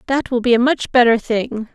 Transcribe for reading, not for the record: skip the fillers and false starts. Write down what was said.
That will be a much better thing.